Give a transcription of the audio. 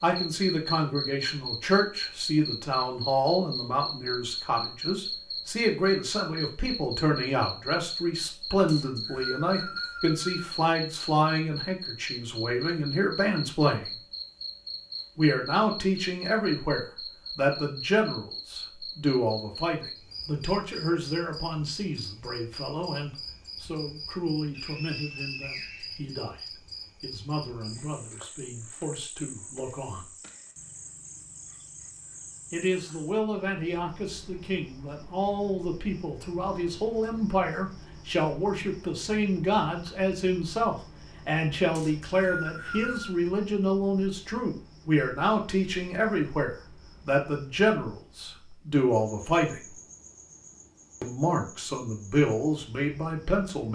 I can see the Congregational Church, see the Town Hall and the Mountaineers' cottages, see a great assembly of people turning out, dressed resplendently, and I can see flags flying and handkerchiefs waving and hear bands playing. We are now teaching everywhere that the generals do all the fighting. The torturers thereupon seized the brave fellow and so cruelly tormented him that he died, his mother and brothers being forced to look on. It is the will of Antiochus the king that all the people throughout his whole empire shall worship the same gods as himself, and shall declare that his religion alone is true. We are now teaching everywhere that the generals do all the fighting. Marks on the bills made by pencil